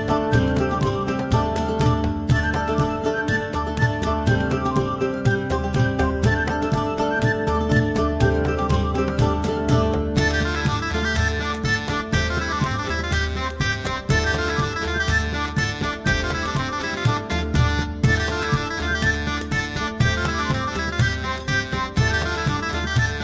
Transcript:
(no speech)